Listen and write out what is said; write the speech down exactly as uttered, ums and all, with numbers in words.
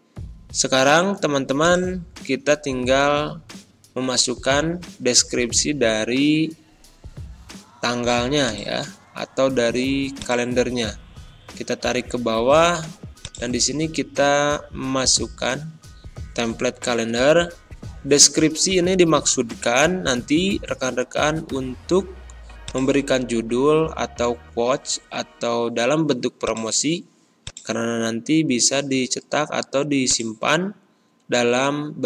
Sekarang teman-teman kita tinggal memasukkan deskripsi dari tanggalnya ya, atau dari kalendernya. Kita tarik ke bawah dan di sini kita memasukkan template kalender. Deskripsi ini dimaksudkan nanti rekan-rekan untuk memberikan judul atau quotes atau dalam bentuk promosi, karena nanti bisa dicetak atau disimpan dalam